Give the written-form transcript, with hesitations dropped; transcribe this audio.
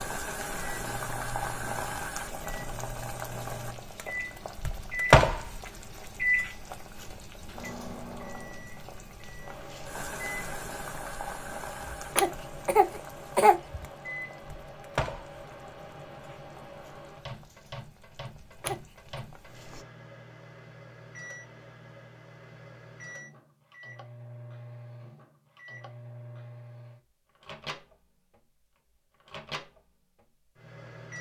(no speech)